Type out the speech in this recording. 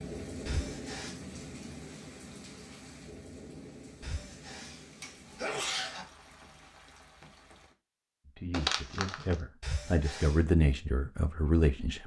To use it if ever I discovered the nature of her relationship.